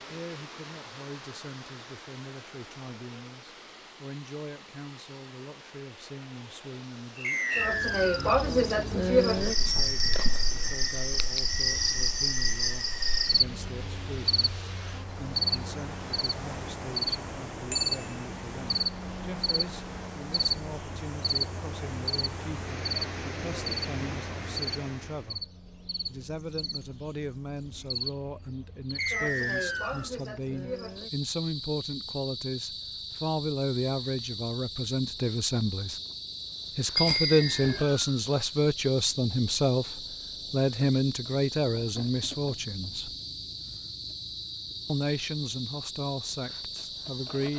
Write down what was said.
Here he could not hide dissenters before military tribunals, or enjoy at council the luxury of seeing them swim in the deep. To forego all thoughts of a penal law against its freedness, and to consent that his Majesty should have the revenue for them. Jeffreys, on this no opportunity of crossing the Lord Keeper, would press the claims of Sir John Trevor. It is evident that a body of men so raw and inexperienced must have been, in some important qualities, far below the average of our representative assemblies. His confidence in persons less virtuous than himself led him into great errors and misfortunes. All nations and hostile sects have agreed